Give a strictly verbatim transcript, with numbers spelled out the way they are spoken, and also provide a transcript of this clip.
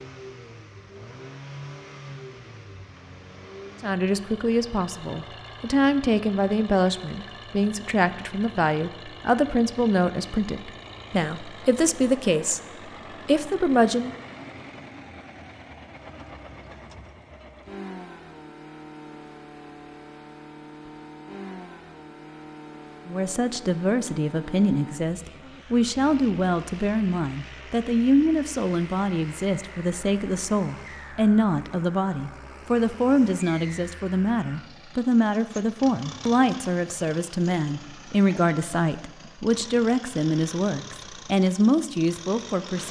Sounded as quickly as possible, the time taken by the embellishment being subtracted from the value of the principal note as printed. Now, if this be the case, if the curmudgeon where such diversity of opinion exists, we shall do well to bear in mind that the union of soul and body exists for the sake of the soul, and not of the body. For the form does not exist for the matter, but the matter for the form. Lights are of service to man in regard to sight, which directs him in his works, and is most useful for perceiving